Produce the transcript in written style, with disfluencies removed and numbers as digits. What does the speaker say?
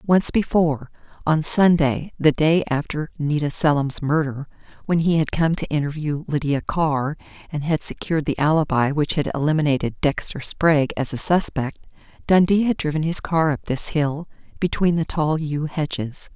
Once before, on Sunday, the day after Nita Selim's murder, when he had come to interview Lydia Carr and had secured the alibi which had eliminated Dexter Sprague as a suspect, Dundee had driven his car up this hill, between the tall yew hedges.